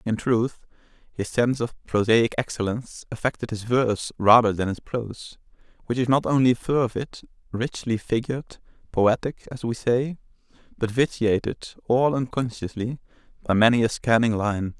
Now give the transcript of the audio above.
In truth, his sense of prosaic excellence affected his verse rather than his prose, which is not only fervid, richly figured, poetic, as we say, but vitiated, all unconsciously, by many a scanning line,